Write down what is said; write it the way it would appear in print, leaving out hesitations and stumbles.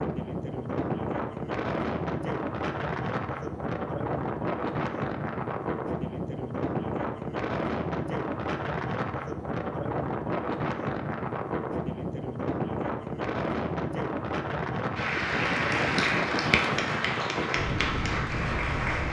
(no speech)